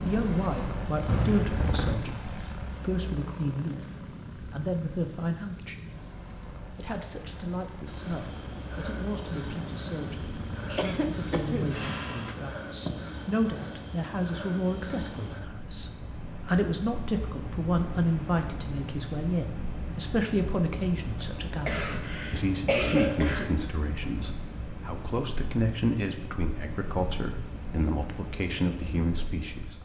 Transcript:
The young wife might return to her soldier, first with a clean loop, and then with her fine handkerchief. It had such a delightful smell that it was to repute a soldier, just as it led away from French barracks. No doubt their houses were more accessible than ours, and it was not difficult for one uninvited to make his way in, especially upon occasion of such a gathering. It's easy to see from these considerations how close the connection is between agriculture and the multiplication of the human species.